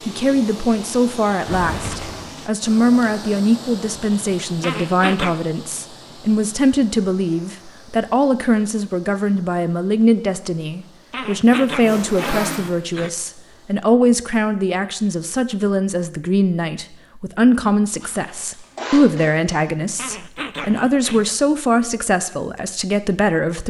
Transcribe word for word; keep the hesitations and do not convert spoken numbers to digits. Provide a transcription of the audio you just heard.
He carried the point so far at last as to murmur at the unequal dispensations of divine providence, and was tempted to believe that all occurrences were governed by a malignant destiny, which never failed to oppress the virtuous, and always crowned the actions of such villains as the Green Knight with uncommon success, two of their antagonists, and others were so far successful as to get the better of